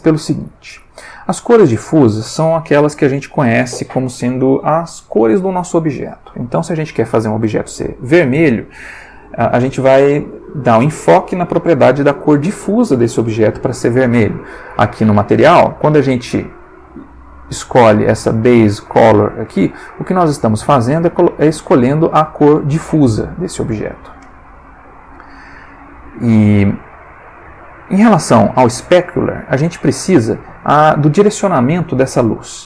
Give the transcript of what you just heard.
pelo seguinte: as cores difusas são aquelas que a gente conhece como sendo as cores do nosso objeto. Então, se a gente quer fazer um objeto ser vermelho, a gente vai dar um enfoque na propriedade da cor difusa desse objeto para ser vermelho. Aqui no material, quando a gente escolhe essa base color aqui, o que nós estamos fazendo é escolhendo a cor difusa desse objeto. E em relação ao specular, a gente precisa do direcionamento dessa luz.